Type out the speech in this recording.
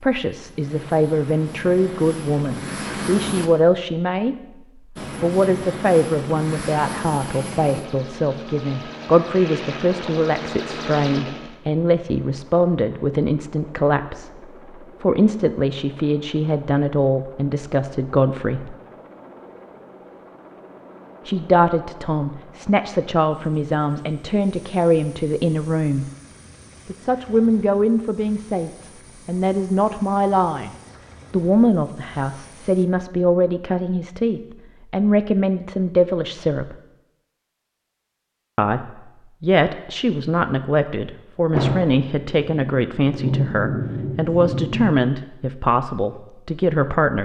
Precious is the favour of any true good woman, be she what else she may. For what is the favour of one without heart or faith or self-giving? Godfrey was the first to relax its strain, and Letty responded with an instant collapse. For instantly she feared she had done it all and disgusted Godfrey. She darted to Tom, snatched the child from his arms, and turned to carry him to the inner room. But such women go in for being saints, and that is not my line. The woman of the house said he must be already cutting his teeth, and recommended some devilish syrup. Yet she was not neglected, for Miss Rennie had taken a great fancy to her, and was determined, if possible, to get her partner